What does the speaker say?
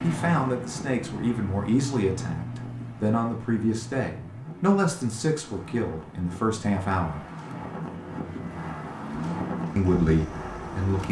He found that the snakes were even more easily attacked than on the previous day. No less than 6 were killed in the first half hour. Woodley and looking